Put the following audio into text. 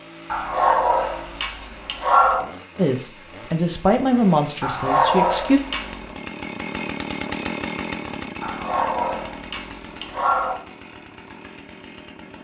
And despite my remonstrances, she excused...